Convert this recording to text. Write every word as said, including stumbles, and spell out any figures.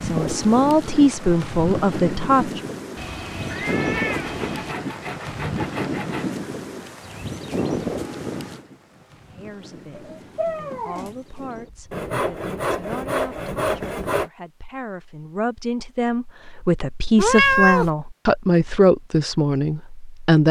So a small teaspoonful of the top hairs a bit, and all the parts that it's not enough to measure had paraffin rubbed into them with a piece of flannel. Cut my throat this morning.